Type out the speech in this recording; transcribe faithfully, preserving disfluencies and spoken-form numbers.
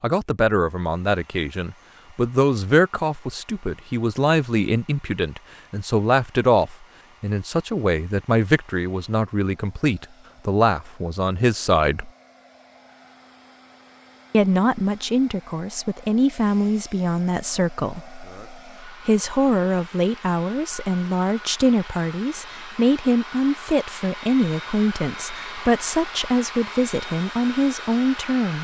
I got the better of him on that occasion, but though Zverkov was stupid, he was lively and impudent, and so laughed it off, and in such a way that my victory was not really complete. The laugh was on his side. He had not much intercourse with any families beyond that circle. His horror of late hours and large dinner parties made him unfit for any acquaintance but such as would visit him on his own terms.